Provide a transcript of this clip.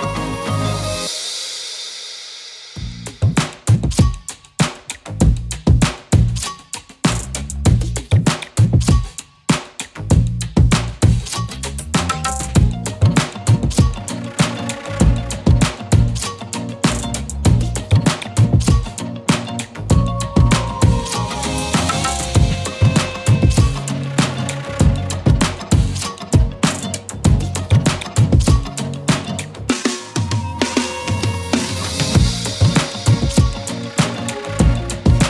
(no speech)